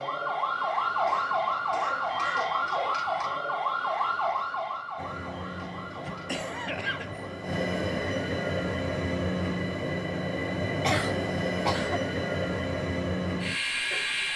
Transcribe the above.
(no speech)